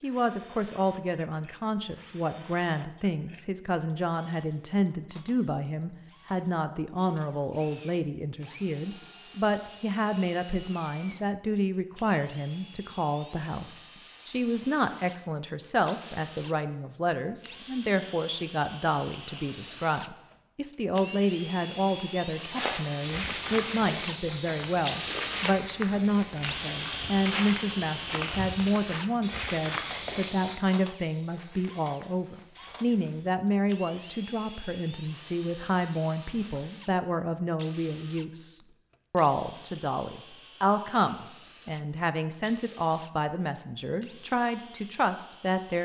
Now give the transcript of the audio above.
He was, of course, altogether unconscious what grand things his cousin John had intended to do by him, had not the honourable old lady interfered, but he had made up his mind that duty required him to call at the house. She was not excellent herself at the writing of letters, and therefore she got Dolly to be the scribe. If the old lady had altogether kept Mary, it might have been very well, but she had not done so, and Mrs. Masters had more than once said that kind of thing must be all over, meaning that Mary was to drop her intimacy with high-born people that were of no real use. Drawled to Dolly, "I'll come," and having sent it off by the messenger, tried to trust that there